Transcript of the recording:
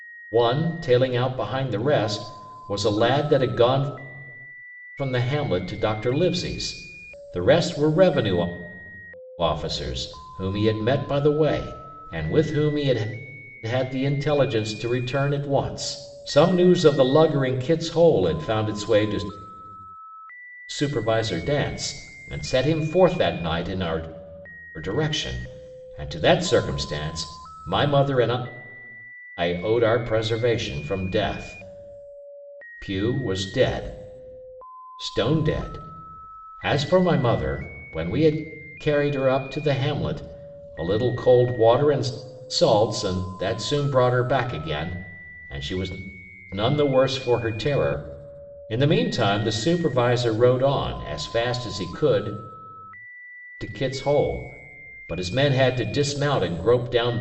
One, tailing out behind the rest, was a lad that had gone from the hamlet to Dr. Livesey's. The rest were revenue officers, whom he had met by the way, and with whom he had had the intelligence to return at once. Some news of the lugger in Kit's Hole had found its way to Supervisor Dance, and set him forth that night in our direction, and to that circumstance my mother and I owed our preservation from death. Pugh was dead, stone dead. As for my mother, when we had carried her up to the hamlet, a little cold water and salts, and that soon brought her back again, and she was none the worse for her terror. In the meantime the supervisor rode on, as fast as he could, to Kit's Hole, but his men had to dismount and grope down